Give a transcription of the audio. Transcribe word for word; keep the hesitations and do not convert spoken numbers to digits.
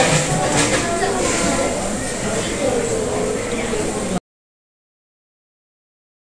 (no speech)